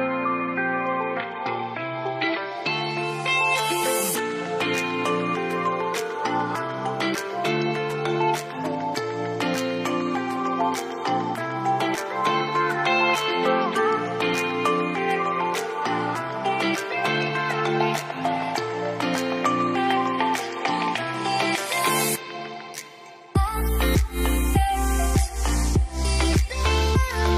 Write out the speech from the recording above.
(no speech)